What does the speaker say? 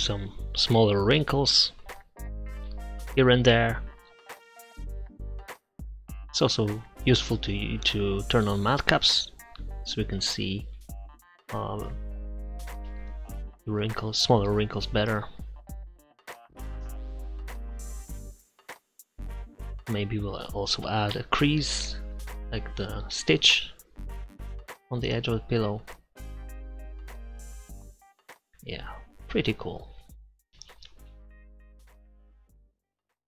some smaller wrinkles here and there. It's also useful to turn on matcaps so we can see wrinkles, smaller wrinkles better. Maybe we'll also add a crease, like the stitch on the edge of the pillow. Yeah, pretty cool.